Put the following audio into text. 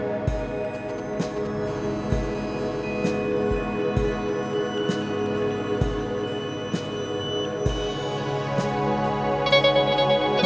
(no speech)